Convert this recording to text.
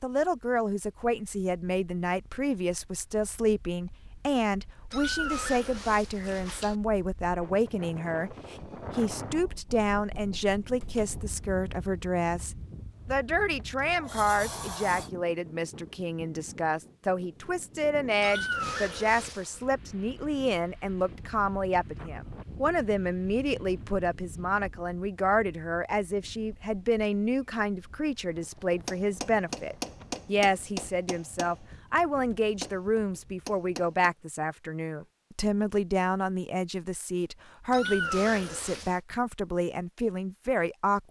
The little girl whose acquaintance he had made the night previous was still sleeping, and, wishing to say goodbye to her in some way without awakening her, he stooped down and gently kissed the skirt of her dress. "The dirty tram cars!" ejaculated Mr. King in disgust, though he twisted and edged, but Jasper slipped neatly in and looked calmly up at him. One of them immediately put up his monocle and regarded her as if she had been a new kind of creature displayed for his benefit. "Yes," he said to himself, "I will engage the rooms before we go back this afternoon." Timidly down on the edge of the seat, hardly daring to sit back comfortably and feeling very awkward.